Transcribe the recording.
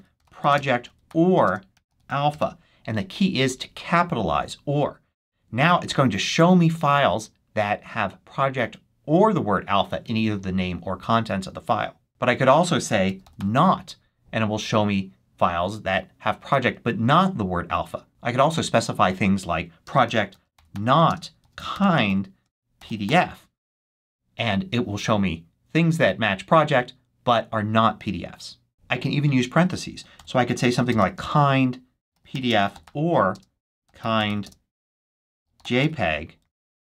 project, or alpha. And the key is to capitalize or. Now it's going to show me files that have project or the word alpha in either the name or contents of the file. But I could also say not, and it will show me files that have project but not the word alpha. I could also specify things like project not kind PDF, and it will show me things that match project but are not PDFs. I can even use parentheses. So I could say something like kind PDF or kind JPEG